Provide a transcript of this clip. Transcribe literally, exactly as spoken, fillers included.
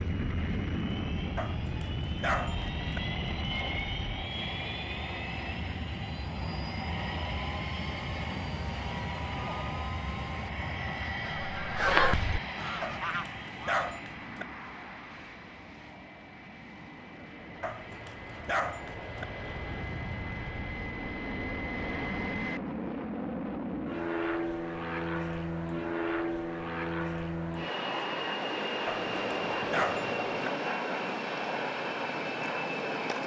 (no speech)